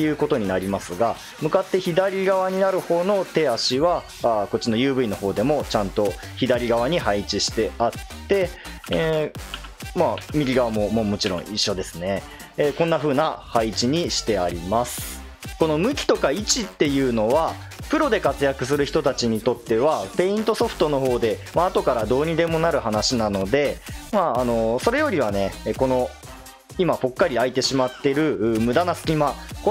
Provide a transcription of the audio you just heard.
いうことになりますが、向かって左側になる方の手足はこっちの UV の方でもちゃんと左側に配置してあって、右側ももちろん一緒ですね。こんな風な配置にしてあります。この向きとか位置っていうのはプロで活躍する人たちにとってはペイントソフトの方で、後からどうにでもなる話なので、それよりはね、この今ぽっかり空いてしまっている無駄な隙間、